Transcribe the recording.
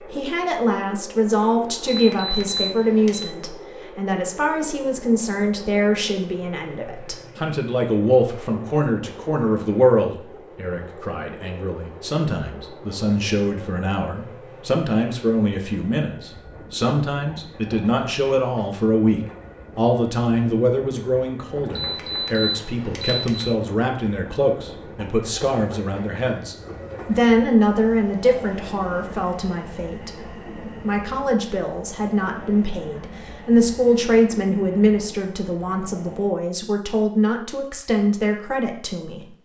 He had at last resolved to give up his favourite amusement, and that as far as he was concerned there should be an end of it. "Hunted like a wolf from corner to corner of the world," Eric cried angrily. Sometimes the sun showed for an hour, sometimes for only a few minutes. Sometimes it did not show at all for a week. All the time the weather was growing colder. Eric's people kept themselves wrapped in their cloaks and put scarves around their heads. Then another and a different horror fell to my fate. My college bills had not been paid, and the school tradesmen who administered to the wants of the boys were told not to extend their credit to me.